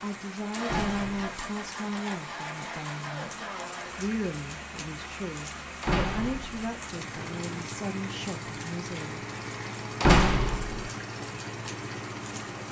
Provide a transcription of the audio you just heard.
I desire that I might pass my life in that diamond. Wearily, it is true, but uninterrupted by any sudden shock of misery.